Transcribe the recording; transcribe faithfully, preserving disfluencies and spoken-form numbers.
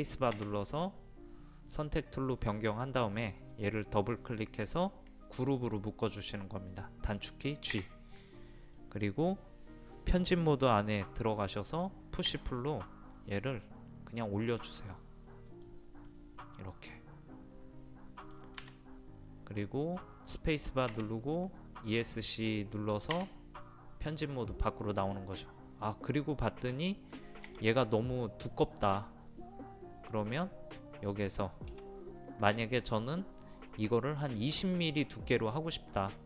스페이스바 눌러서 선택 툴로 변경한 다음에 얘를 더블 클릭해서 그룹으로 묶어 주시는 겁니다. 단축키 G. 그리고 편집 모드 안에 들어가셔서 푸시 풀로 얘를 그냥 올려주세요. 이렇게. 그리고 스페이스바 누르고 이에스씨 눌러서 편집 모드 밖으로 나오는 거죠. 아, 그리고 봤더니 얘가 너무 두껍다. 그러면 여기에서 만약에 저는 이거를 한 이십 밀리미터 두께로 하고 싶다.